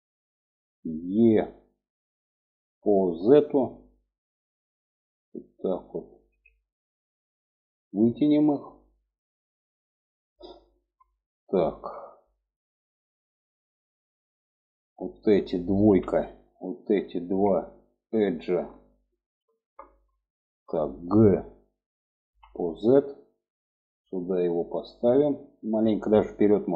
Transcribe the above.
Е по Z. Вот так вот. Вытянем их. Так. Вот эти двойка. Вот эти два эджа. Так, G по Z. Сюда его поставим. Маленько даже вперед.